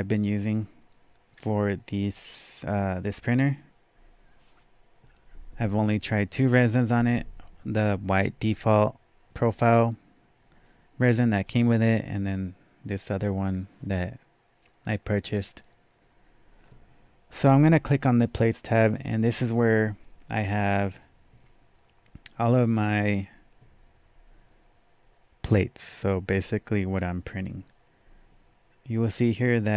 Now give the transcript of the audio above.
I've been using for this printer. I've only tried 2 resins on it, the white default profile resin that came with it, and then this other one that I purchased. So I'm going to click on the plates tab, and this is where I have all of my plates, so basically what I'm printing. You will see here that